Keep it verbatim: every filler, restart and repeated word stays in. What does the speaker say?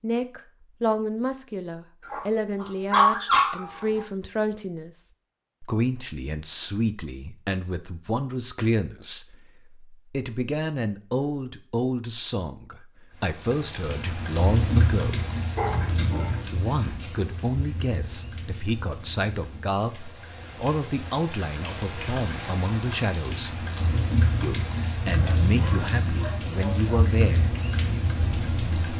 Neck long and muscular, elegantly arched and free from throatiness. Quaintly and sweetly and with wondrous clearness, it began an old, old song I first heard long ago. One could only guess if he caught sight of Ka or of the outline of a form among the shadows, and make you happy when you were there.